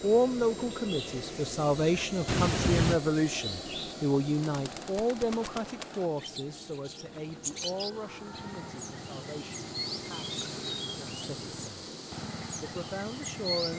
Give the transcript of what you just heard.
form local committees for salvation of country and revolution, who will unite all democratic forces so as to aid the All-Russian Committee for Salvation of Tasks and Citizens. The profound assurance